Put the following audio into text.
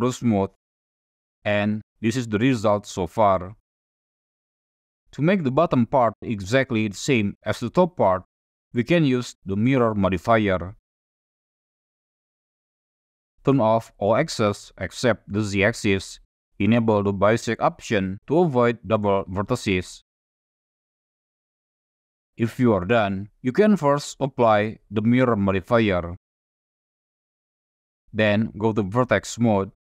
cruise mode, and this is the result so far. To make the bottom part exactly the same as the top part, we can use the mirror modifier. Turn off all axes except the Z-axis. Enable the bisect option to avoid double vertices. If you are done, you can first apply the mirror modifier. Then go to vertex mode